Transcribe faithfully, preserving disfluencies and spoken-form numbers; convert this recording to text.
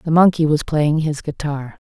The monkey was playing his guitar.